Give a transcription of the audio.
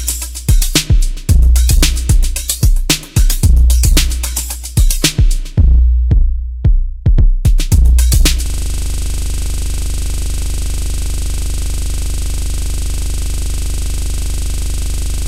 (no speech)